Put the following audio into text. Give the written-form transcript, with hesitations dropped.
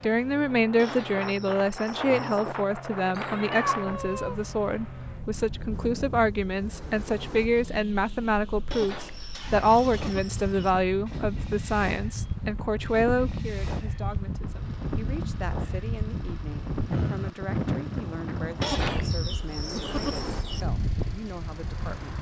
During the remainder of the journey the licentiate held forth to them on the excellences of the sword, with such conclusive arguments, and such figures and mathematical proofs, that all were convinced of the value of the science, and Corchuelo cured of his dogmatism. He reached that city in the evening, and from a directory he learned where the Secret Service man resided. Well, you know how the department